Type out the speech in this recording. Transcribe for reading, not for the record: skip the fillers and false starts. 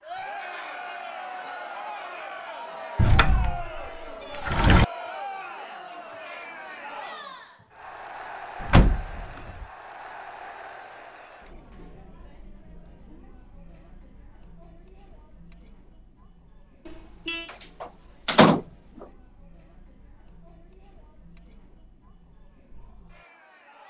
(no speech)